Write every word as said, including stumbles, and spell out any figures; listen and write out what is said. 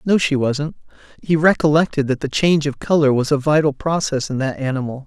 No, she wasn't. He recollected that the change of color was a vital process in that animal.